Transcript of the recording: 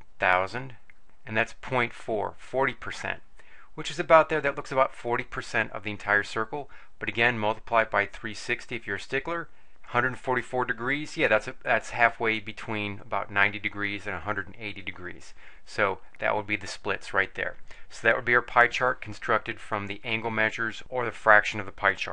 1,000, and that's 0.4, 40%, which is about there. That looks about 40% of the entire circle. But again, multiply it by 360 if you're a stickler. 144 degrees, yeah, that's halfway between about 90 degrees and 180 degrees. So that would be the splits right there. So that would be our pie chart constructed from the angle measures or the fraction of the pie chart.